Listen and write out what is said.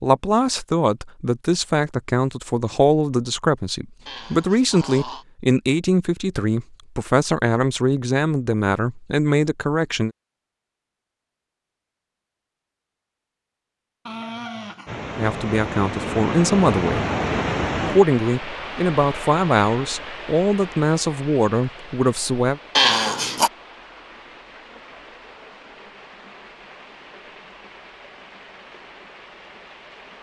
Laplace thought that this fact accounted for the whole of the discrepancy. But recently, in 1853, Professor Adams re-examined the matter and made a correction. Have to be accounted for in some other way. Accordingly, in about 5 hours, all that mass of water would have swept